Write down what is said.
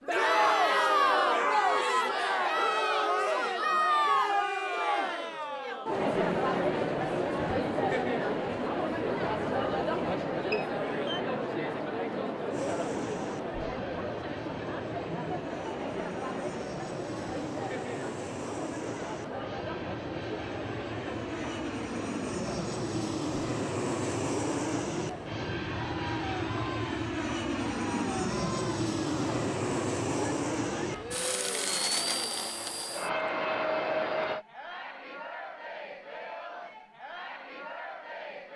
(no speech)